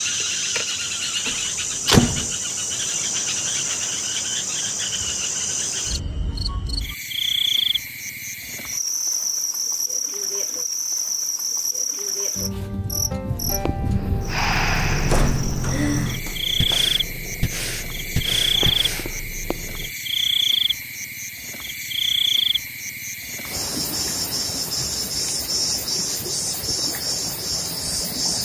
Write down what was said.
(no speech)